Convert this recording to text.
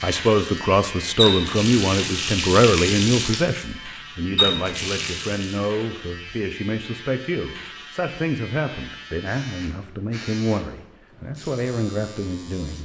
I suppose the cross was stolen from you while it was temporarily in your possession, and you don't like to let your friend know for fear she may suspect you. Such things have happened. Been enough to make him worry. That's what Aaron Grafton is doing.